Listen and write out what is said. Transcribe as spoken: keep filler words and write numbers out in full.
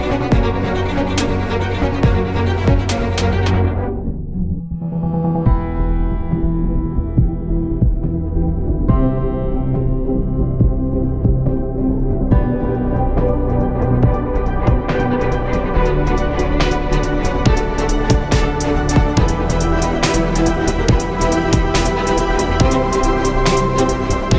(no speech)